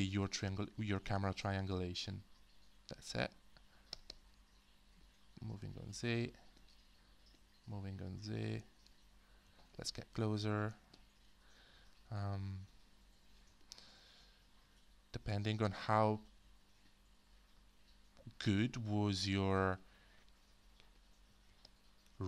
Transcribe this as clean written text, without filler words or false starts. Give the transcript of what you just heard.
your camera triangulation. That's it. Moving on Z. Moving on Z. Let's get closer. Depending on how good was your